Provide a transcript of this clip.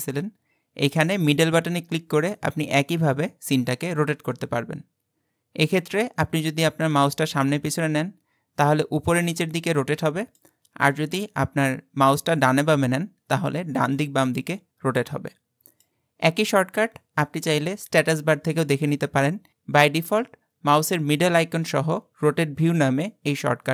দেখছিলেন এইখানে মিডল বাটনে ক্লিক করে আপনি একইভাবে সিনটাকে রোটেট করতে পারবেন। এক্ষেত্রে আপনি যদি আপনার মাউসটা সামনে পিছনে নেন তাহলে উপরে নিচের দিকে রোটেট হবে, আর যদি আপনার মাউসটা ডানে বামে নেন তাহলে ডান দিক বাম দিকে রোটেট হবে। একই শর্টকাট আপনি চাইলে স্ট্যাটাস বার থেকেও দেখে নিতে পারেন। বাই ডিফল্ট মাউসের মিডল আইকন সহ রোটেট ভিউ নামে এই শর্টকাট